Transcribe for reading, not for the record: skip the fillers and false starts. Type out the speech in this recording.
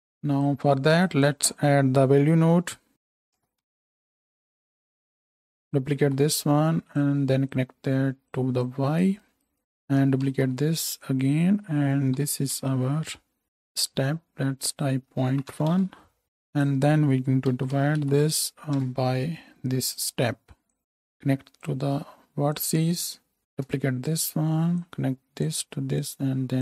Now for that, let's add the value node. Duplicate this one and then connect that to the Y, and duplicate this again, and this is our step. Let's type 0.1, and then we going to divide this by this step. Connect to the vertices, duplicate this one, connect this to this, and then